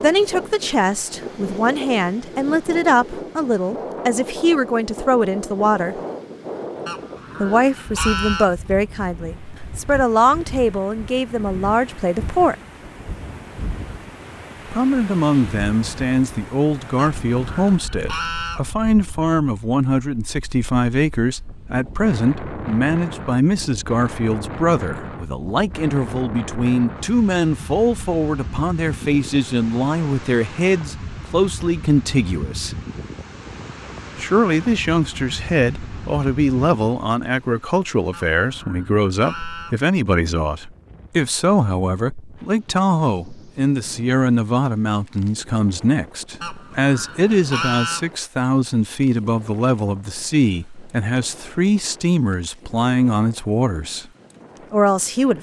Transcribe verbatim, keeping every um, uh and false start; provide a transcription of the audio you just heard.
Then he took the chest with one hand and lifted it up a little, as if he were going to throw it into the water. The wife received them both very kindly, spread a long table, and gave them a large plate of pork. Prominent among them stands the old Garfield homestead, a fine farm of one hundred sixty-five acres, at present managed by Missus Garfield's brother, with a like interval between. Two men fall forward upon their faces and lie with their heads closely contiguous. Surely this youngster's head ought to be level on agricultural affairs when he grows up, if anybody's ought. If so, however, Lake Tahoe in the Sierra Nevada mountains comes next, as it is about six thousand feet above the level of the sea and has three steamers plying on its waters. Or else he would